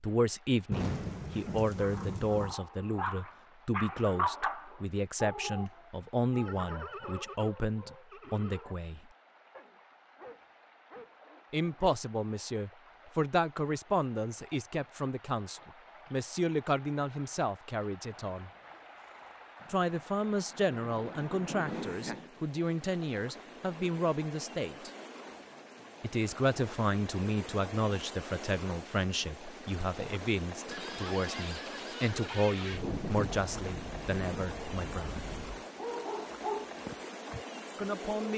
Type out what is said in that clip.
Towards evening, he ordered the doors of the Louvre to be closed, with the exception of only one, which opened on the quay. Impossible, monsieur, for that correspondence is kept from the council. Monsieur le Cardinal himself carried it on. Try the famous general and contractors who during 10 years have been robbing the state. It is gratifying to me to acknowledge the fraternal friendship you have evinced towards me, and to call you, more justly than ever, my brother. Upon me